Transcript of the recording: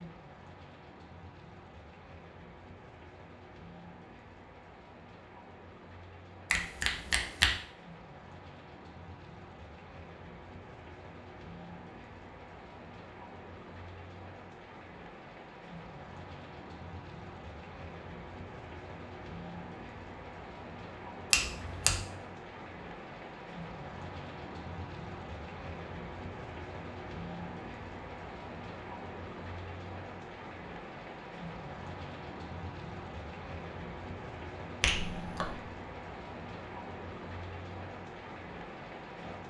(no speech)